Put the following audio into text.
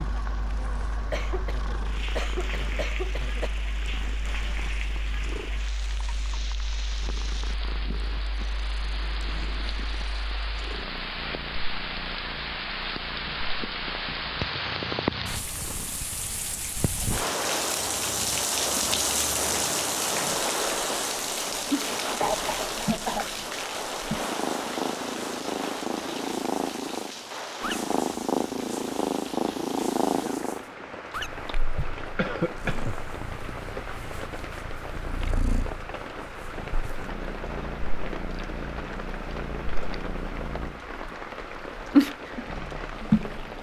(no speech)